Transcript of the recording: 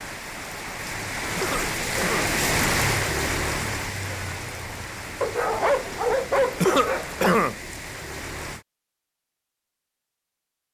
(no speech)